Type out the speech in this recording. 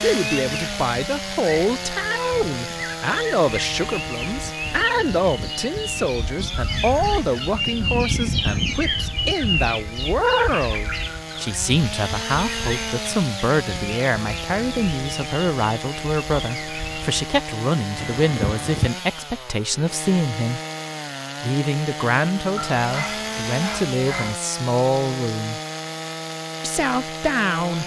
we would be able to buy the whole town, and all the sugar plums, and all the tin soldiers, and all the rocking horses and whips in the world. She seemed to have a half-hope that some bird of the air might carry the news of her arrival to her brother, for she kept running to the window as if in expectation of seeing him. Leaving the Grand Hotel, he went to live in a small room. "Yourself down,"